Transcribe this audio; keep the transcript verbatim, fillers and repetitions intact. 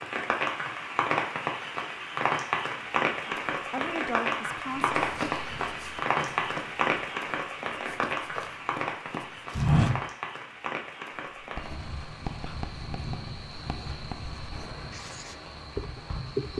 Every adult is constantly